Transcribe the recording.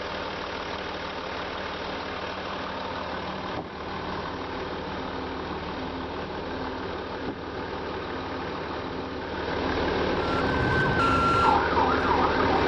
(no speech)